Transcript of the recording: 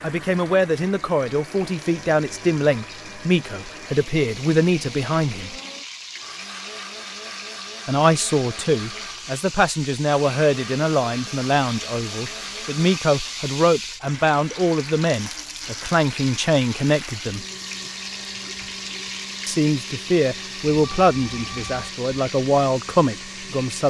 I became aware that in the corridor 40 feet down its dim length, Miko had appeared with Anita behind him. And I saw too, as the passengers now were herded in a line from the lounge oval, that Miko had roped and bound all of the men. A clanking chain connected them. Seemed to fear we were plunged into this asteroid like a wild comet gone